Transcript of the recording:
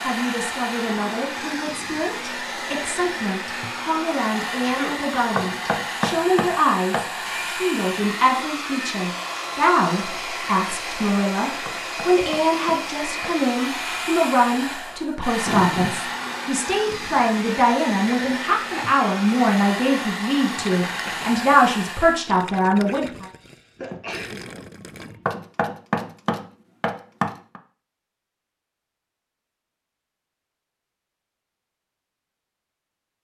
Have you discovered another kindred spirit? Excitement hung around Anne in the garden, shone in her eyes, kindled in every feature. "Now?" asked Marilla, when Anne had just come in from a run to the post office. "You stayed playing with Diana more than half an hour more than I gave you leave to, and now she's perched out there on the woodpile."